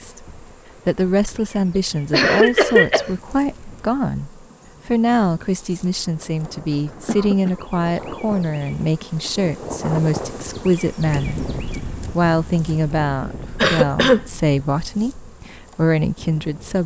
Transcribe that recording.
that the restless ambitions of all sorts were quite gone. For now, Christie's mission seemed to be sitting in a quiet corner and making shirts in the most exquisite manner, while thinking about, well, say botany, or any kindred subject.